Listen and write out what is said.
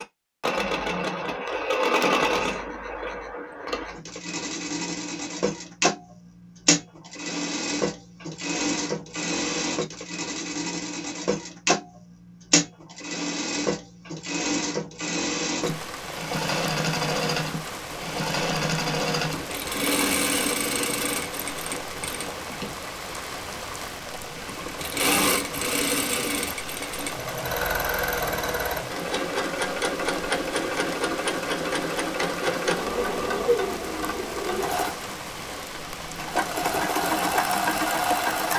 (no speech)